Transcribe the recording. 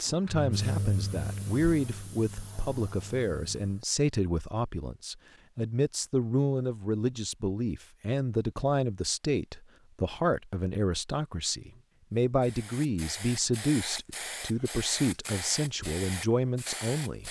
It sometimes happens that, wearied with public affairs and sated with opulence, amidst the ruin of religious belief and the decline of the state, the heart of an aristocracy may by degrees be seduced to the pursuit of sensual enjoyments only,